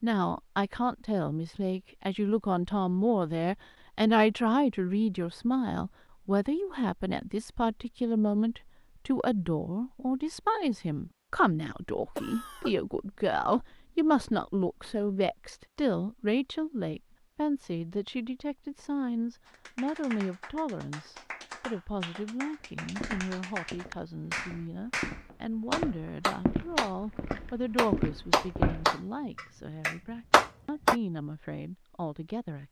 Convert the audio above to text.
Now, I can't tell, Miss Lake, as you look on Tom Moore there, and I try to read your smile, whether you happen at this particular moment to adore or despise him. Come now, Dorky, be a good girl. You must not look so vexed. Still, Rachel Lake fancied that she detected signs not only of tolerance, but of positive liking in her haughty cousin's demeanour, and wondered, after all, whether Dorcas was beginning to like Sir Harry Bracton. Not keen, I'm afraid, altogether